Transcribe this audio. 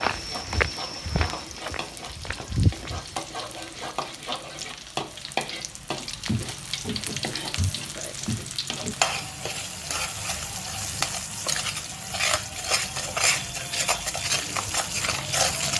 (no speech)